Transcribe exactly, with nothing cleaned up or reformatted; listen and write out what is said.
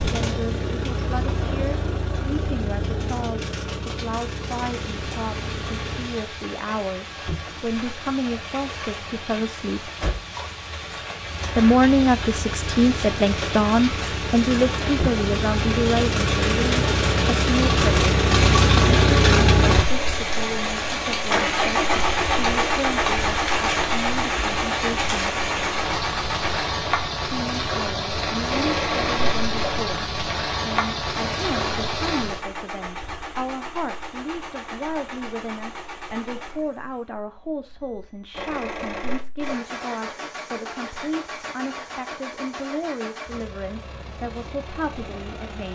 Then there's people flooded here, sleeping like a dog, with loud cries and sobs for two or three hours, when becoming exhausted he fell asleep. The morning of the sixteenth at length dawned, and he looked eagerly around the horizon for news of the new president. Our hearts leaped up wildly within us, and we poured out our whole souls in shouts and thanksgiving to God for the complete, unexpected, and glorious deliverance that was so palpably attained.